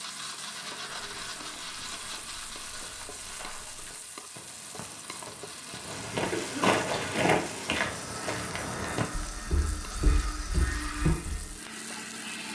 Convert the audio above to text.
(no speech)